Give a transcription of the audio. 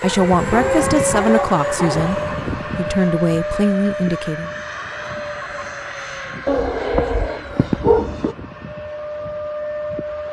I shall want breakfast at 7 o'clock, Susan. He turned away, plainly indicating.